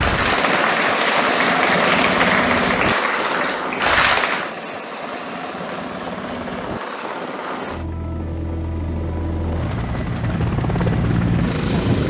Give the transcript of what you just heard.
(no speech)